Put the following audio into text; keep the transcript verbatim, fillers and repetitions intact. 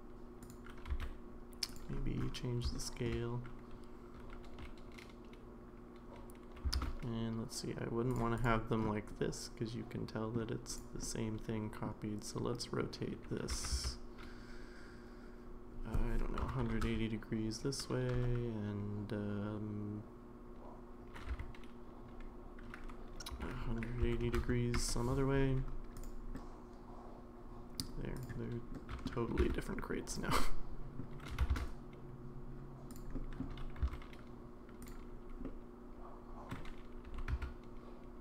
Maybe change the scale. And let's see, I wouldn't want to have them like this because you can tell that it's the same thing copied. So let's rotate this, uh, I don't know, one hundred eighty degrees this way, and um, one hundred eighty degrees some other way. There, they're totally different crates now.